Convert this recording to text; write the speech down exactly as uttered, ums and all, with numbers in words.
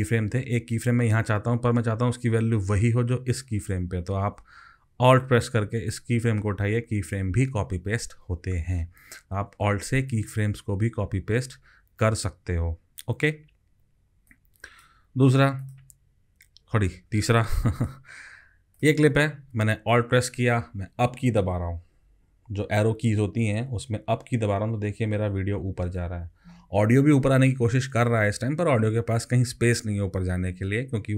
की फ्रेम थे, एक की फ्रेम मैं यहाँ चाहता हूँ, पर मैं चाहता हूँ उसकी वैल्यू वही हो जो इस की फ्रेम पे, तो आप ऑल्ट प्रेस करके इस की फ्रेम को उठाइए, की फ्रेम भी कॉपी पेस्ट होते हैं। आप ऑल्ट से की फ्रेम्स को भी कॉपी पेस्ट कर सकते हो। ओके, दूसरा सॉरी तीसरा ये क्लिप है, मैंने ऑल्ट प्रेस किया, मैं अप की दबा रहा हूँ, जो एरो कीज होती हैं उसमें अप की दबा रहा हूँ, तो देखिए मेरा वीडियो ऊपर जा रहा है। ऑडियो भी ऊपर आने की कोशिश कर रहा है इस टाइम पर, ऑडियो के पास कहीं स्पेस नहीं है ऊपर जाने के लिए, क्योंकि